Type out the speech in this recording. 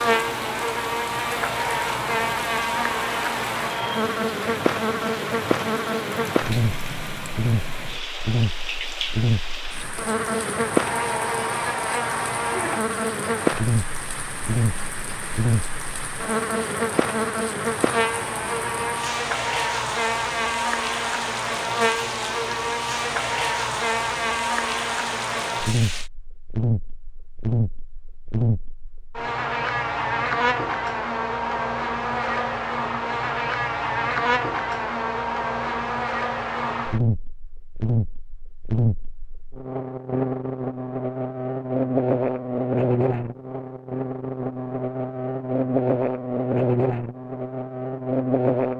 (no speech)